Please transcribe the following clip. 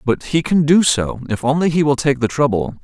But he can do so if only he will take the trouble